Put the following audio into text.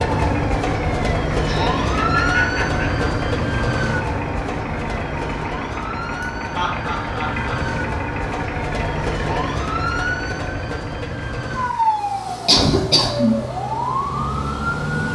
(no speech)